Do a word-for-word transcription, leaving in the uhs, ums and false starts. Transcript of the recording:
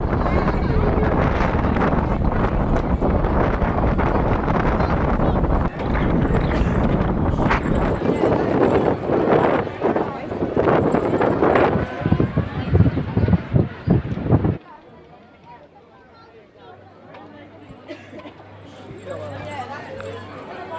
(no speech)